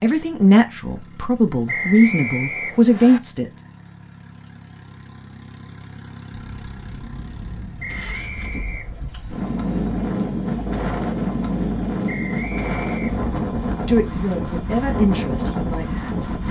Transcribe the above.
Everything natural, probable, reasonable was against it. To exert whatever interest he might have.